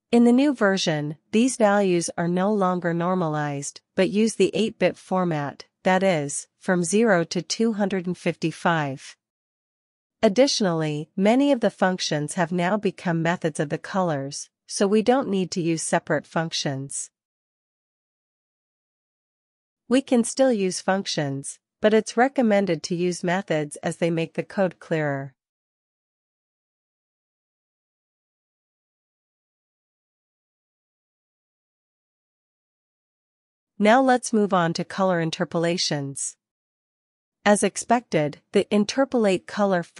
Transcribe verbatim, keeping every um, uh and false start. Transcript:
In the new version, these values are no longer normalized, but use the eight bit format, that is, from zero to two hundred fifty-five. Additionally, many of the functions have now become methods of the colors, so we don't need to use separate functions. We can still use functions, but it's recommended to use methods as they make the code clearer. Now let's move on to color interpolations. As expected, the interpolate color